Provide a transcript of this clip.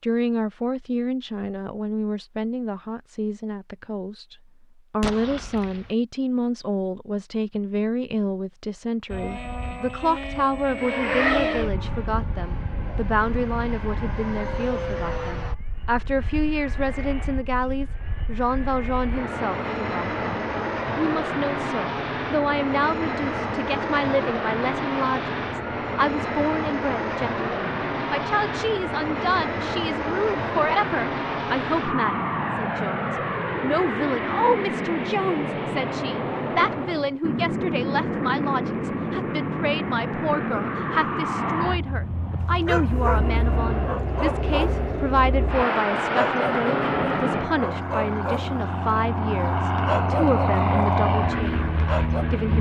During our 4th year in China, when we were spending the hot season at the coast, our little son, 18 months old, was taken very ill with dysentery. The clock tower of what had been their village forgot them. The boundary line of what had been their field forgot them. After a few years' residence in the galleys, Jean Valjean himself forgot them. You must know, sir, though I am now reduced to get my living by letting lodgings, I was born and bred a gentleman. My child, she is undone, she is ruined forever. I hope, madam, said Jones. No villain, oh, Mr. Jones, said she, that villain who yesterday left my lodgings, hath betrayed my poor girl, hath destroyed her. I know you are a man of honor. This case, provided for by a special code, was punished by an addition of 5 years, 2 of them in the double chamber, giving him